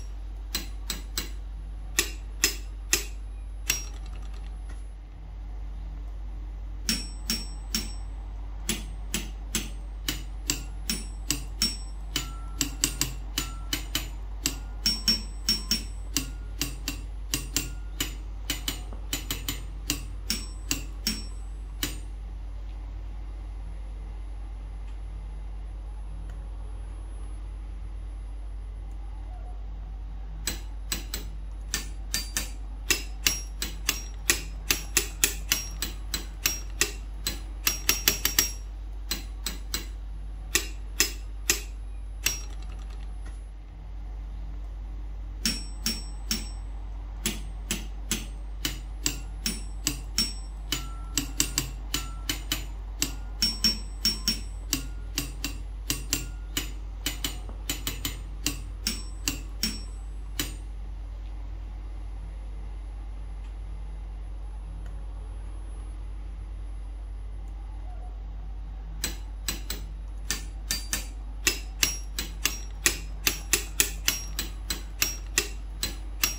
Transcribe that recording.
(no speech)